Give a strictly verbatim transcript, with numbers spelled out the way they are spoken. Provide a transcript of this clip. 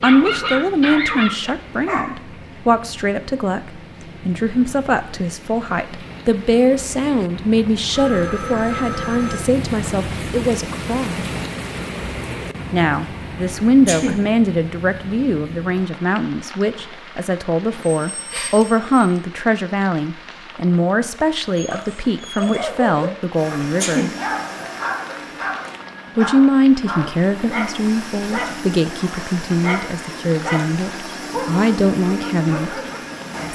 on which the little man turned sharp-round, walked straight up to Gluck, and drew himself up to his full height. The bare sound made me shudder before I had time to say to myself it was a cry. Now, this window commanded a direct view of the range of mountains which, as I told before, overhung the Treasure Valley, and more especially of the peak from which fell the Golden River. "Would you mind taking care of it, Mister Wingfold?" the gatekeeper continued as the curate examined it. "I don't like having it